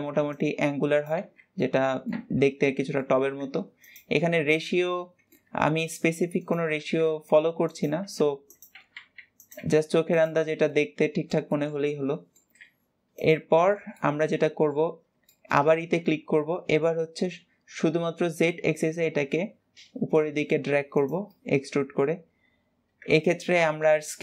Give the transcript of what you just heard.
মোটামুটি অ্যাঙ্গুলার হয়, যেটা দেখতে কিছুটা টবের মতো। এখানে রেশিও আমি স্পেসিফিক কোনো রেশিও ফলো করছি না, সো জাস্ট চোখের আন্দাজ এটা দেখতে ঠিকঠাক মনে হলেই হলো। এরপর আমরা যেটা করব, আবার ইতে ক্লিক করব। এবার হচ্ছে শুধুমাত্র জেড এক্সিসে এটাকে উপরের দিকে ড্র্যাগ করব এক্সট্রুড করে। এক্ষেত্রে আমরা